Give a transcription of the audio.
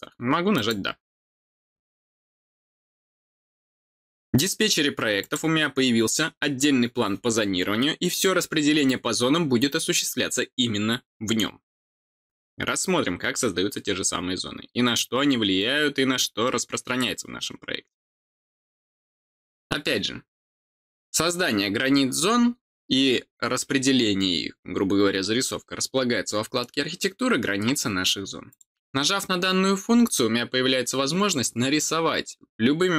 Так, могу нажать «Да». В диспетчере проектов у меня появился отдельный план по зонированию, и все распределение по зонам будет осуществляться именно в нем. Рассмотрим, как создаются те же самые зоны, и на что они влияют, и на что распространяется в нашем проекте. Опять же, создание границ зон и распределение их, грубо говоря, зарисовка, располагается во вкладке «Архитектура. Границы наших зон». Нажав на данную функцию, у меня появляется возможность нарисовать любыми